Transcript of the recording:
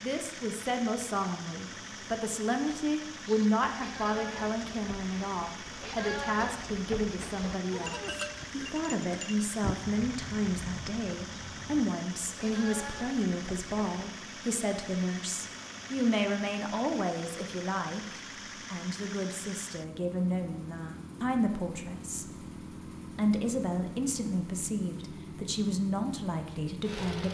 This was said most solemnly, but the solemnity would not have bothered Helen Cameron at all had the task been given to somebody else. He thought of it himself many times that day, and once, when he was playing with his ball, he said to the nurse, "You may remain always if you like," and the good sister gave a knowing laugh behind the portress, and Isabel instantly perceived that she was not likely to depend